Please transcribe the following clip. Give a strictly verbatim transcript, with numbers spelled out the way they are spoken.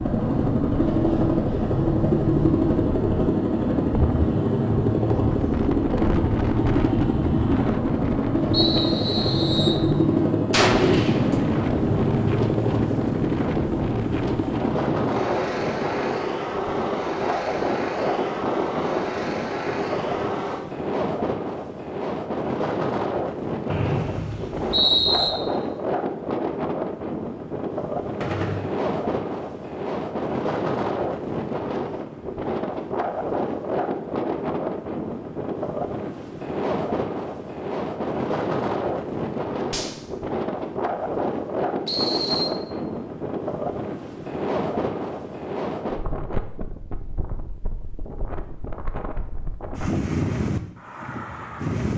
(no speech)